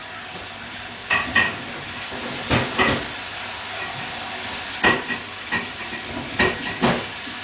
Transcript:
(no speech)